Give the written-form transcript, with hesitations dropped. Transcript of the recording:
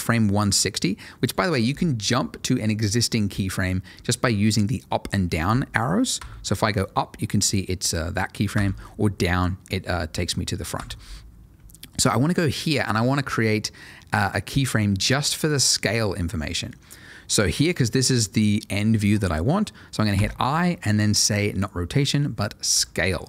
frame 160, which by the way, you can jump to an existing keyframe just by using the up and down arrows. So if I go up, you can see it's that keyframe, or down, it takes me to the front. So I want to go here and I want to create a keyframe just for the scale information. So here, because this is the end view that I want, so I'm going to hit I and then say not rotation, but scale.